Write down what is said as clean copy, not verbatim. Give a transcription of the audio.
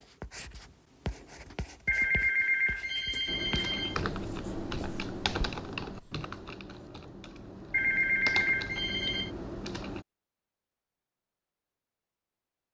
(no speech)